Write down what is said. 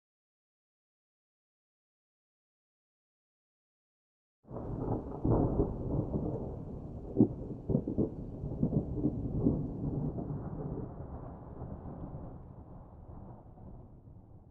(no speech)